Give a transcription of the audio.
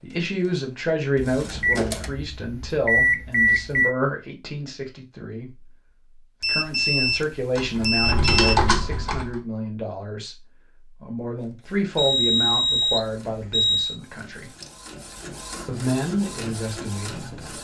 The issues of Treasury notes were increased until, in December 1863, the currency in circulation amounted to more than $600 million, or more than threefold the amount required by the business of the country. Of men, it is estimated